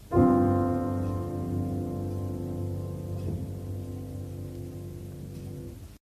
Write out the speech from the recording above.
(no speech)